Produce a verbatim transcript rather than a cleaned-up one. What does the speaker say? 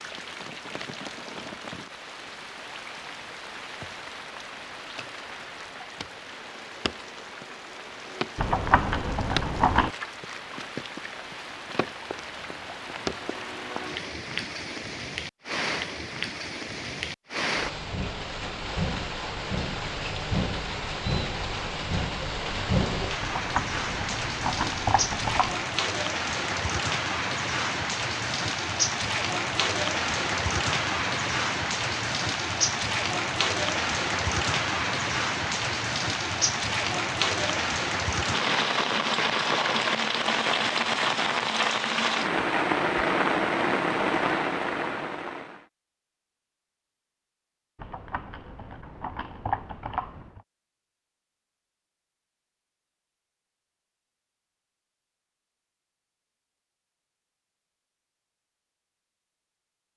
(no speech)